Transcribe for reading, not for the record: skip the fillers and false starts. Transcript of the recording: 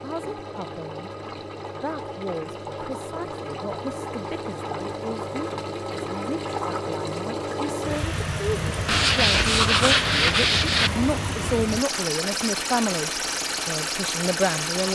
As it happened, that was precisely what Mr. Bickersdyke was doing. He reached out one night and saw the computer. Well, he was a virtue of it. Not the sole monopoly in the Smith family. They're pushing the brand